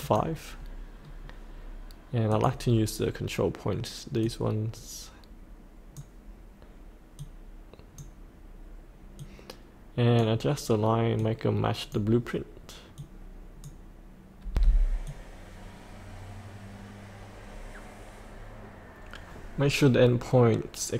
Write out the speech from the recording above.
5. And I like to use the control points, these ones. And adjust the line, make them match the blueprint. Make sure the endpoints